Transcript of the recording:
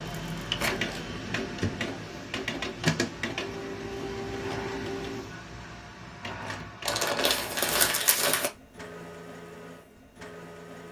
(no speech)